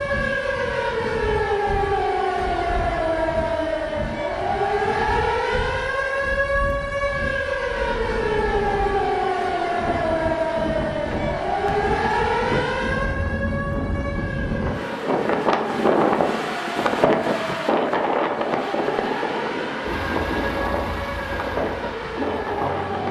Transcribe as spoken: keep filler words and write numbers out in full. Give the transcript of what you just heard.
(no speech)